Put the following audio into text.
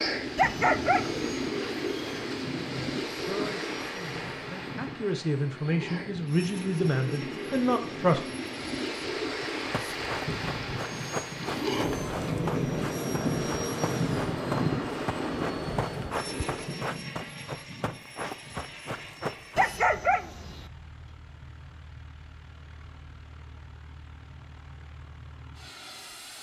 Accuracy of information is rigidly demanded and not trusted.